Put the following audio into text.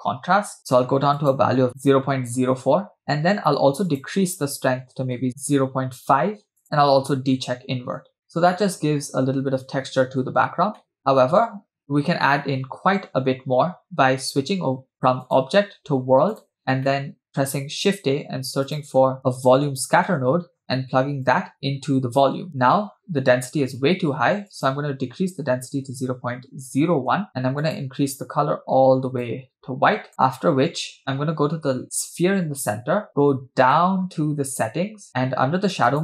contrast. So I'll go down to a value of 0.04, and then I'll also decrease the strength to maybe 0.5, and I'll also decheck invert. So that just gives a little bit of texture to the background. However, we can add in quite a bit more by switching from object to world and then pressing Shift A and searching for a volume scatter node and plugging that into the volume. Now the density is way too high, so I'm going to decrease the density to 0.01, and I'm going to increase the color all the way to white, after which I'm going to go to the sphere in the center, go down to the settings, and under the shadow